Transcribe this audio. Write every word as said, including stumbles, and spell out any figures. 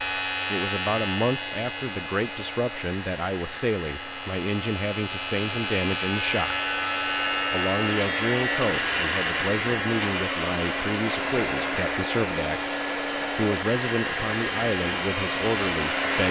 It was about a month after the Great Disruption that I was sailing, my engine having sustained some damage in the shock, along the Algerian coast, and had the pleasure of meeting with my previous acquaintance, Captain Servadac, who was resident upon the island with his orderly, Ben